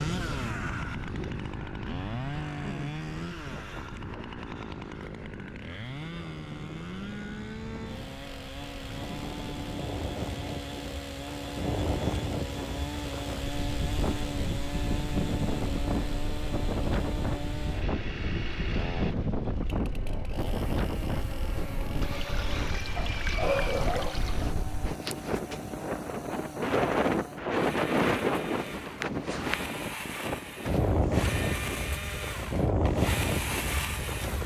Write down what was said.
(no speech)